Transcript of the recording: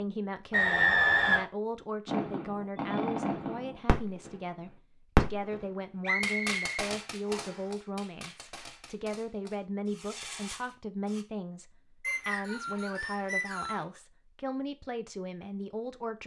He met Kilmeny. In that old orchard they garnered hours of quiet happiness together. Together they went wandering in the fair fields of old romance. Together they read many books and talked of many things. And, when they were tired of all else, Kilmeny played to him, and the old orchard